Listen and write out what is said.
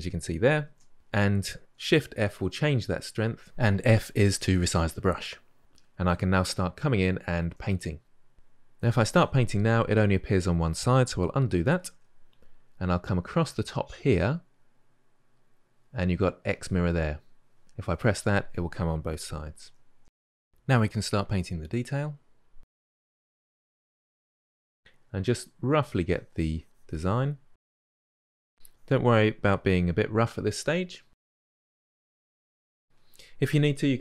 as you can see there, and Shift F will change that strength, and F is to resize the brush. And I can now start coming in and painting. Now if I start painting now, it only appears on one side, so I'll undo that. And I'll come across the top here, and you've got X mirror there. If I press that, it will come on both sides. Now we can start painting the detail. And just roughly get the design. Don't worry about being a bit rough at this stage. If you need to, you